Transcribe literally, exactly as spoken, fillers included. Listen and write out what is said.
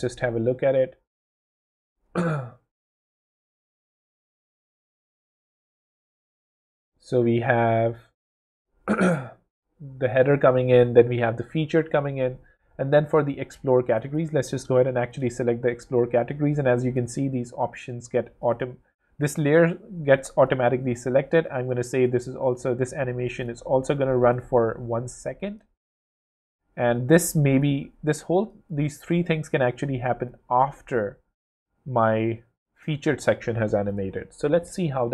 just have a look at it. So we have the header coming in, then we have the featured coming in, and then for the explore categories, let's just go ahead and actually select the explore categories. And as you can see, these options get autom this layer gets automatically selected. I'm going to say this is also this animation is also going to run for one second, and this maybe this whole these three things can actually happen after my featured section has animated. So let's see how that